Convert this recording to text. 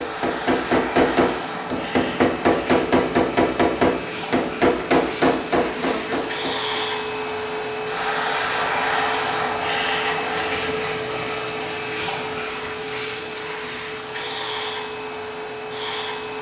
(no speech)